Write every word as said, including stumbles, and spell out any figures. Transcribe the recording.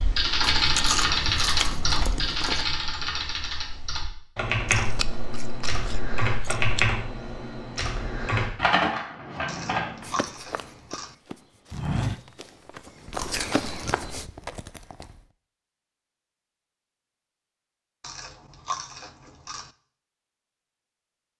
(no speech)